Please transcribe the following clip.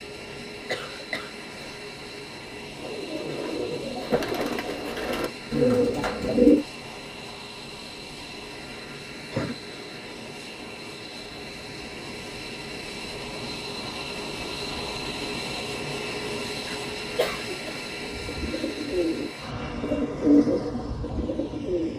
(no speech)